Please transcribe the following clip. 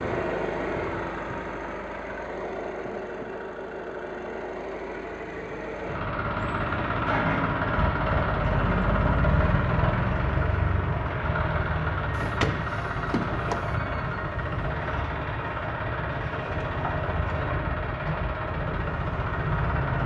(no speech)